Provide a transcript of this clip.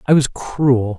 I was cruel.